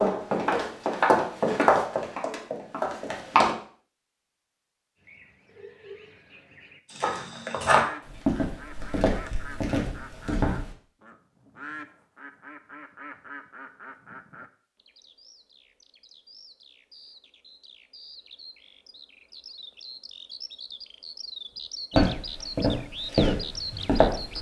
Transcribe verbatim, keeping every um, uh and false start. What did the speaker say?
(no speech)